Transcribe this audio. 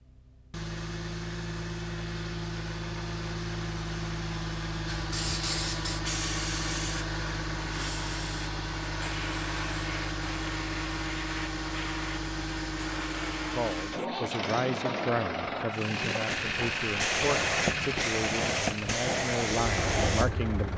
Bulge was a rising ground covering Tabascan Acre and Fort situated on an imaginary line marking the